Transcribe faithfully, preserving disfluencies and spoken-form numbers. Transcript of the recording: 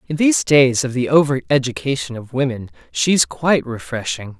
In these days of the over-education of women, she's quite refreshing.